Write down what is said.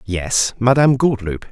Yes, Madame Gordeloup.